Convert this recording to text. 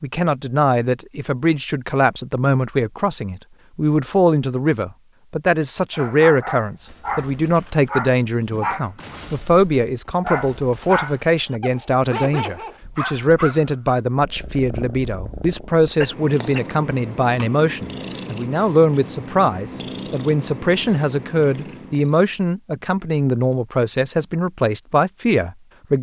We cannot deny that if a bridge should collapse at the moment we are crossing it, we would fall into the river, but that is such a rare occurrence that we do not take the danger into account. The phobia is comparable to a fortification against outer danger, which is represented by the much-feared libido. This process would have been accompanied by an emotion, and we now learn with surprise that when suppression has occurred, the emotion accompanying the normal process has been replaced by fear.